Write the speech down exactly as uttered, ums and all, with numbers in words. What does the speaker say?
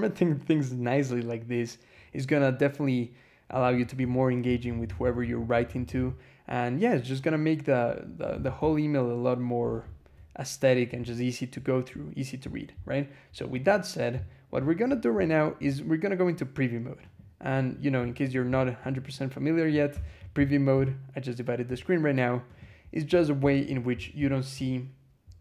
formatting things nicely like this is gonna definitely allow you to be more engaging with whoever you're writing to. And yeah, it's just gonna make the, the, the whole email a lot more aesthetic and just easy to go through, easy to read, right? So with that said, what we're gonna do right now is we're gonna go into preview mode. And you know, in case you're not one hundred percent familiar yet, preview mode, I just divided the screen right now, is just a way in which you don't see